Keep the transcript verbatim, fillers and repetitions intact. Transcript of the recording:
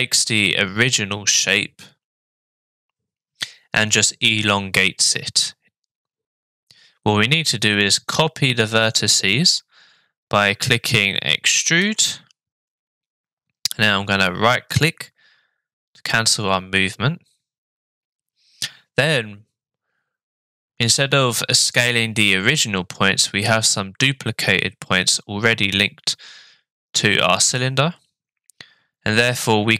takes the original shape and just elongates it. What we need to do is copy the vertices by clicking extrude. Now I'm going to right click to cancel our movement. Then instead of scaling the original points, we have some duplicated points already linked to our cylinder, and therefore we